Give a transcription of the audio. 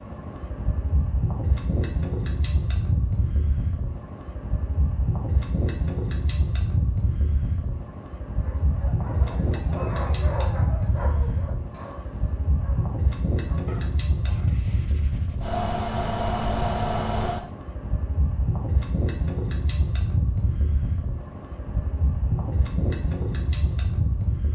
(no speech)